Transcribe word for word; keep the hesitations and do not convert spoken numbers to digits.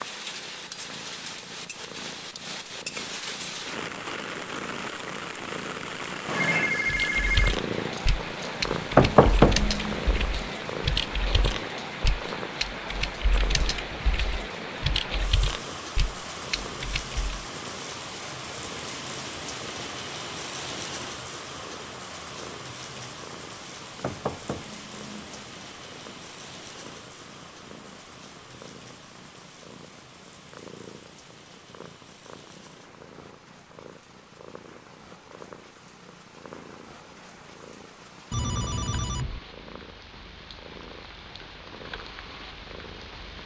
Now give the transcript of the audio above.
(no speech)